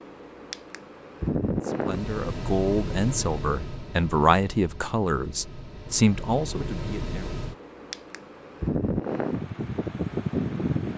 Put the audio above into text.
Splendor of gold and silver, and variety of colors, seemed also to be apparent.